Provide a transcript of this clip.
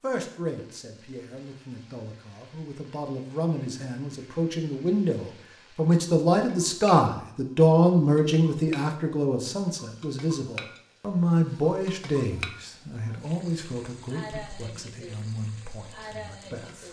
"First rate," said Pierre, looking at Dólokhov, who with a bottle of rum in his hand was approaching the window, from which the light of the sky, the dawn merging with the afterglow of sunset, was visible. From my boyish days, I had always felt a great perplexity on one point in Macbeth.